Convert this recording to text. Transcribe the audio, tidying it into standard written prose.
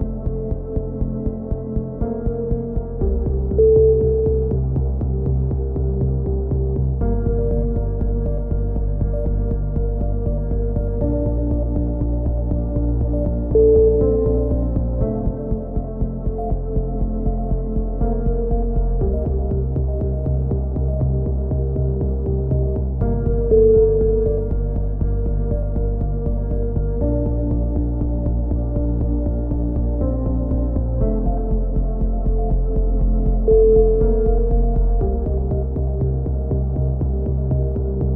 (no speech)